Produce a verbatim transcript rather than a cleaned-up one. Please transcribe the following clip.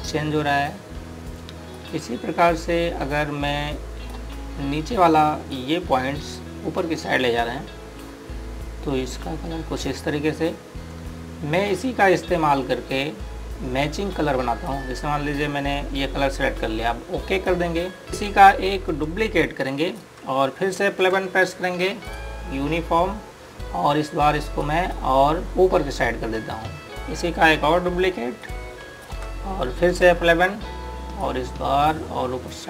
Change हो रहा है। इसी प्रकार से अगर मैं नीचे वाला ये पॉइंट्स ऊपर की साइड ले जा रहे हैं तो इसका कलर कुछ इस तरीके से, मैं इसी का इस्तेमाल करके मैचिंग कलर बनाता हूँ। जैसे मान लीजिए मैंने ये कलर सेलेक्ट कर लिया, अब ओके कर देंगे। इसी का एक डुप्लीकेट करेंगे और फिर से प्ले बटन प्रेस करेंगे यूनिफॉर्म, और इस बार इसको मैं और ऊपर की साइड कर देता हूँ। इसी का एक और डुप्लीकेट और फिर से प्ले बटन और इस बार और ऊपर साइड।